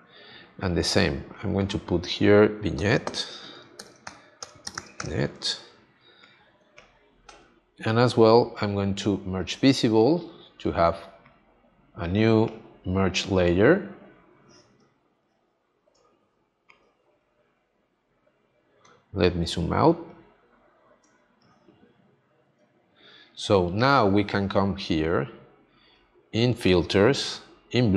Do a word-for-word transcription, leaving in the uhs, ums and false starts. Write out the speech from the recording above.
And the same, I'm going to put here vignette, vignette, and as well I'm going to merge visible to have a new merge layer. Let me zoom out. So now we can come here in filters, in